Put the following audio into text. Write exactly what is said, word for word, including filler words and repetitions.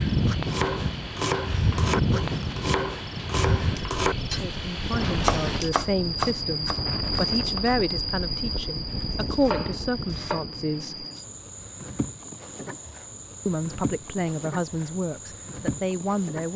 Children find themselves in the same system, but each varied his plan of teaching according to circumstances. Women's public playing of her husband's works, that they won their